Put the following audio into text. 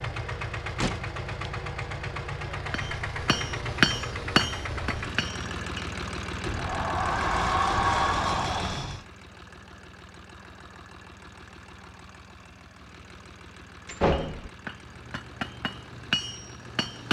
(no speech)